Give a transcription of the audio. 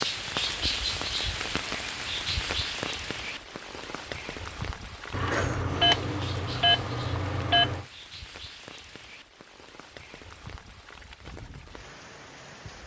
(no speech)